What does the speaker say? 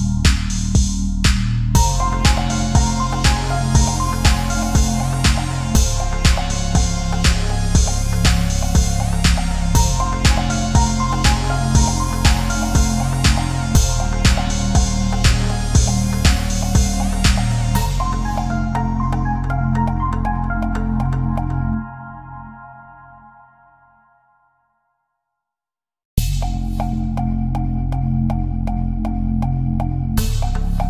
(no speech)